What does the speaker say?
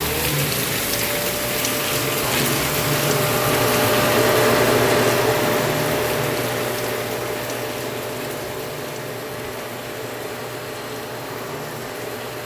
(no speech)